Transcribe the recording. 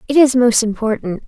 It is most important